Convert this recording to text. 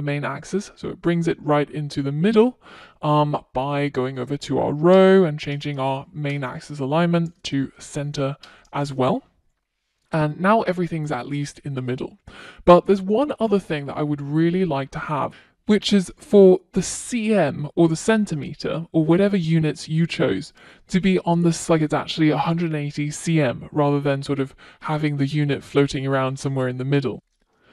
main axis, so it brings it right into the middle by going over to our row and changing our main axis alignment to center as well. And now everything's at least in the middle. But there's one other thing that I would really like to have, which is for the cm or the centimeter or whatever units you chose to be on this, like it's actually 180 cm rather than sort of having the unit floating around somewhere in the middle.